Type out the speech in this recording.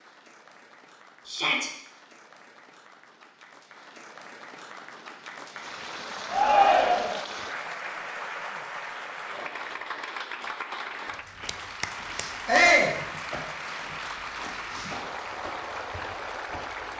Shit! Hey!